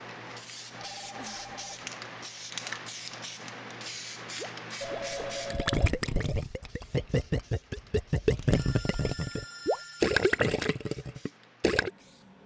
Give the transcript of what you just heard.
(no speech)